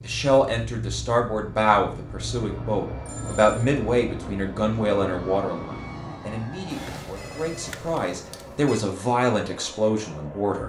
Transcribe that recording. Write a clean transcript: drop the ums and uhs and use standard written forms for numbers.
The shell entered the starboard bow of the pursuing boat, about midway between her gunwale and her waterline, and immediately, to our great surprise, there was a violent explosion on board her.